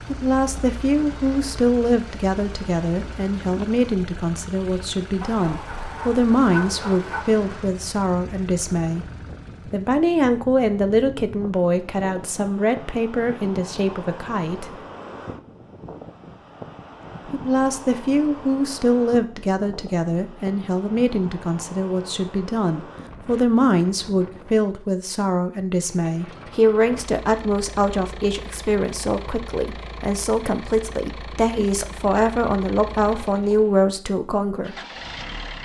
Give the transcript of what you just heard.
At last the few who still lived gathered together and held a meeting to consider what should be done, for their minds were filled with sorrow and dismay. The bunny uncle and the little kitten boy cut out some red paper in the shape of a kite. At last the few who still lived gathered together and held a meeting to consider what should be done, for their minds were filled with sorrow and dismay. He wrings the utmost out of each experience so quickly and so completely that he is forever on the lookout for new worlds to conquer.